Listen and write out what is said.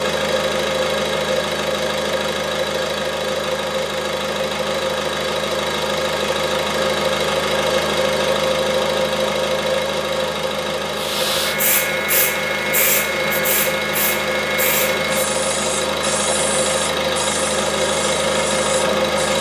(no speech)